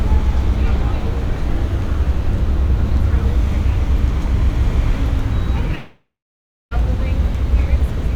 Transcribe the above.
(no speech)